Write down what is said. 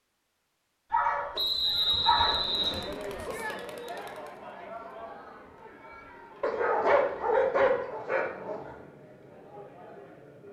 (no speech)